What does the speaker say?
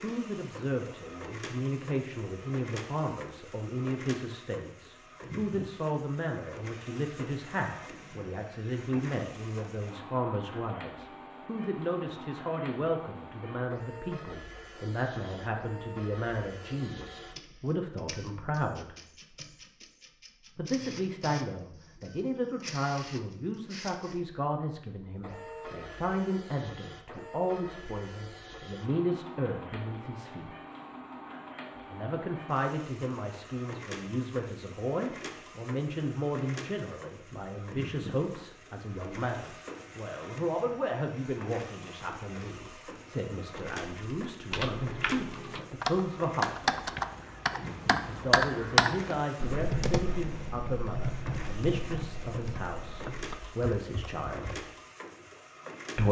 Who had observed him in communication with any of the farmers on any of his estates? Who then saw the manner in which he lifted his hat when he accidentally met any of those farmers' wives? Who had noticed his hearty welcome to the man of the people when that man happened to be a man of genius? Would have thought him proud. But this at least I know, that any little child who will use the faculties God has given him may find an antidote to all its poison in the meanest herb beneath his feet. I never confided to him my schemes for amusement as a boy, or mentioned more than generally my ambitious hopes as a young man. "Well, Robert, where have you been walking this afternoon?" said Mr. Andrews to one of his pupils at the close of a holiday. His daughter was in his eyes the representative of her mother, the mistress of his house, as well as his child.